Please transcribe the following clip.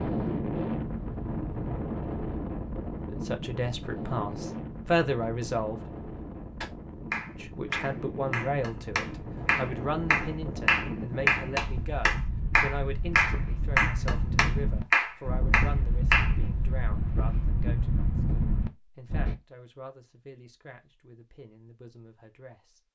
than such a desperate pass. Further I resolved, which had but one rail to it, I would run the Pinta and make her let me go, when I would instantly throw myself into the river, for I would run the risk of being drowned rather than go to that school. In fact, I was rather severely scratched with a pin in the bosom of her dress.